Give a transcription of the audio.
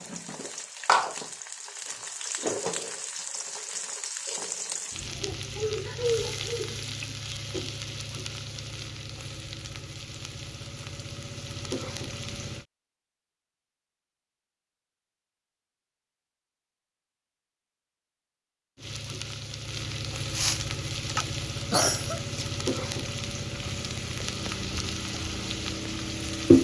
(no speech)